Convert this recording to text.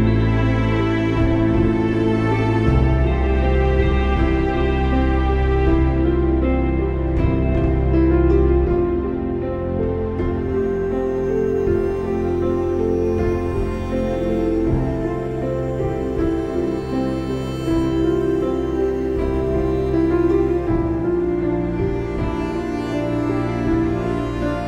(no speech)